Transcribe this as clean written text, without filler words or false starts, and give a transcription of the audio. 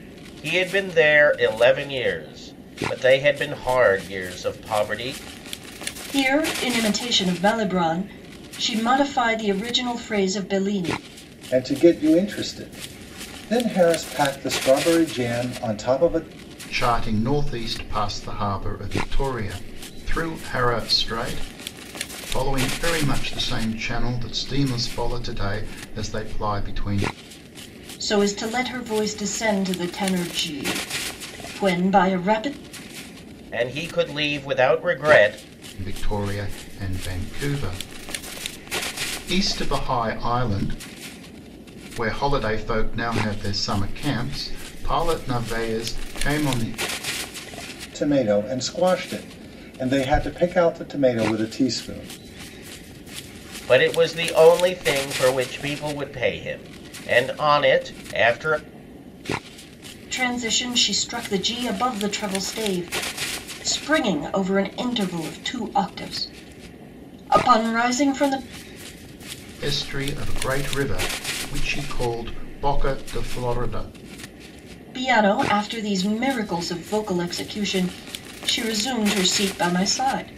He had been there 11 years, but they had been hard years of poverty. Here, in imitation of Malibran, she modified the original phrase of Bellini. And to get you interested. Then Harris packed the strawberry jam on top of it, charting northeast past the harbour of Victoria, through Harrow Strait, following very much the same channel that steamers follow today as they ply between, so as to let her voice descend to the tenor G, when by a rapid... And he could leave without regret Victoria and Vancouver. East of the High Island, where holiday folk now have their summer camps, pilot Narvaez came on the tomato and squashed it, and they had to pick out the tomato with a teaspoon. But it was the only thing for which people would pay him, and on it, after transition, she struck the G above the treble stave, springing over an interval of 2 octaves. Upon rising from the estuary of a great river, which she called Boca de Florida. Piano, after these miracles of vocal execution, she resumed her seat by my side.